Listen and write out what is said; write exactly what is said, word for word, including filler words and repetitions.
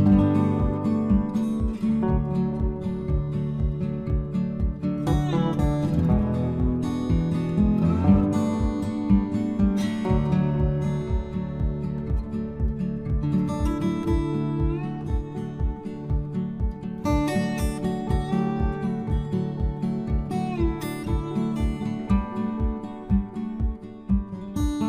(no speech)